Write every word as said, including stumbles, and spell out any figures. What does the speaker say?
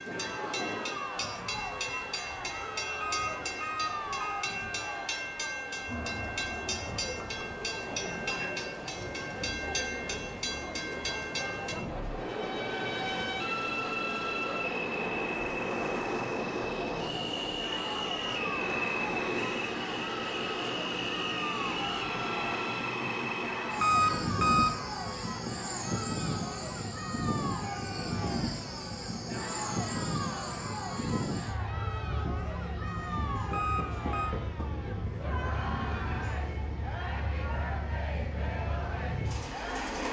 (no speech)